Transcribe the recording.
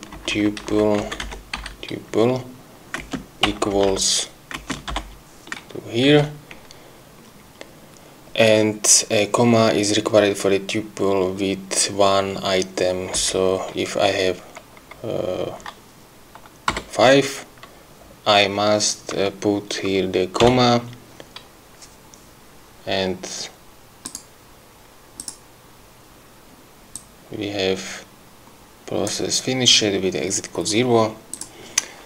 tuple equals to here, and a comma is required for a tuple with one item. So if I have 5, I must put here the comma, and we have process finished with exit code 0.